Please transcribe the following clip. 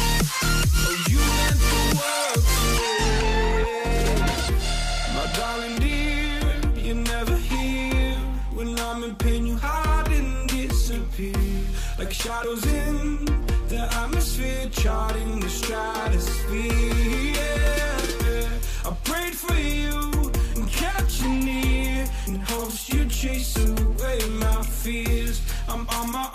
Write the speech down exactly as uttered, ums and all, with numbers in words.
Oh, you meant the world to me. My darling dear, you're never here. When I'm in pain, you hide and disappear. Like shadows in the atmosphere, charting the stratosphere. Yeah. I prayed for you and kept you near, in hopes you'd chase away my fears. I'm on my